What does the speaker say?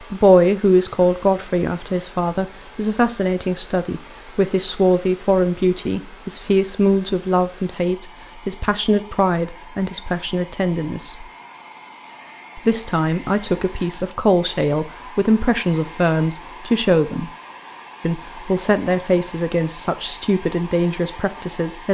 The boy, who is called Godfrey after his father, is a fascinating study, with his swarthy foreign beauty, his fierce moods of love and hate, his passionate pride, and his passionate tenderness. This time I took a piece of coal shale with impressions of ferns to show them. Will set their faces against such stupid and dangerous practices